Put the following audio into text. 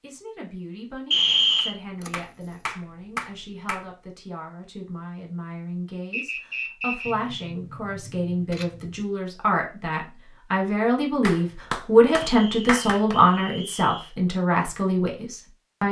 Isn't it a beauty, Bunny? Said Henriette the next morning as she held up the tiara to my admiring gaze, a flashing, coruscating bit of the jeweler's art that, I verily believe, would have tempted the soul of honor itself into rascally ways.